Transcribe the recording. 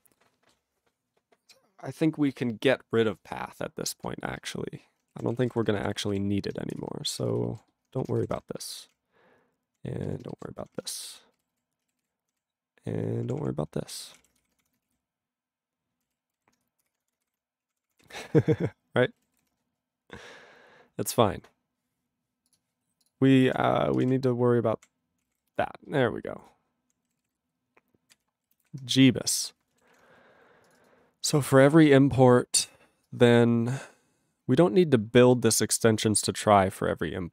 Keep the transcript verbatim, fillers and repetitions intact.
I think we can get rid of path at this point, actually. I don't think we're going to actually need it anymore, so don't worry about this. And don't worry about this. And don't worry about this. Right? That's fine. We, uh, we need to worry about that. There we go. Jeebus. So for every import, then we don't need to build this extensions to try for every import.